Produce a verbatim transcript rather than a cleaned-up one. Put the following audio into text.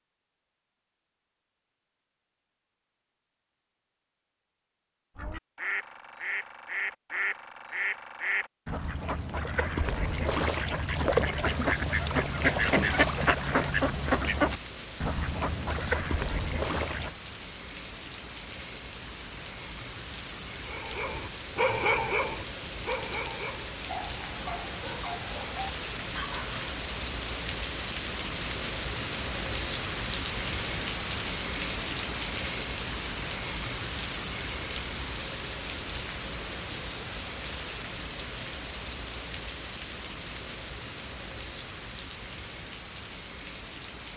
(no speech)